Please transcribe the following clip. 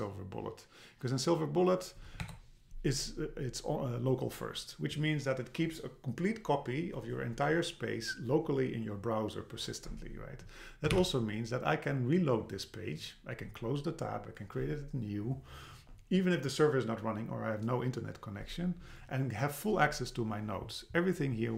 Silver Bullet, because in Silver Bullet it's local first, which means that it keeps a complete copy of your entire space locally in your browser persistently, right? That also means that I can reload this page, I can close the tab, I can create it new, even if the server is not running or I have no internet connection, and have full access to my nodes. Everything here